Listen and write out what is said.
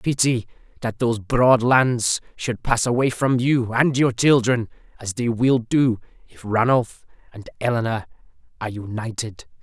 Pity that those broad lands should pass away from you and your children, as they will do if Ranulf and Eleanor are united.